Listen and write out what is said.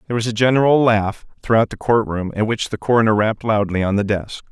There was a general laugh throughout the courtroom, at which the coroner rapped loudly on the desk.